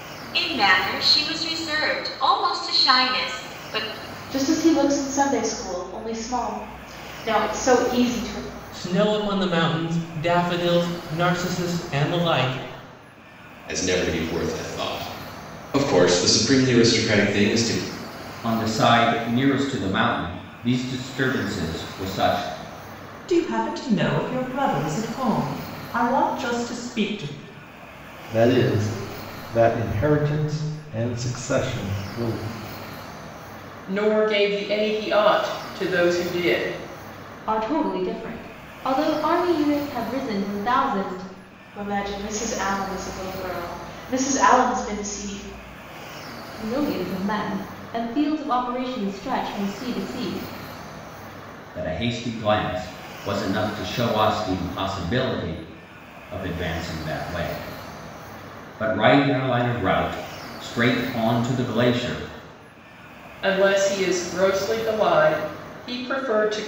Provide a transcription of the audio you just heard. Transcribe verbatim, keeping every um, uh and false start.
In manner, she was reserved, almost to shyness, but just as he looks in Sunday school, only small. Now it's so easy to snow up on the mountains, daffodils, narcissus, and the like. It's never to be worth that thought. Of course, the supremely aristocratic thing is to... On the side nearest to the mountain, these disturbances were such. Do you happen to know if your brother is at home? I want just to speak to him. That is, that inheritance and succession will... Nor gave the aid he ought to those who did. Are totally different. Although army units have risen in thousands. Imagine Missus Allen as a little girl. Missus Allen has been to sea. Millions of men, and fields of operations stretch from sea to sea. That a hasty glance was enough to show us the impossibility of advancing that way. But right in our line of route, straight on to the glacier. Unless he is grossly belied, he preferred to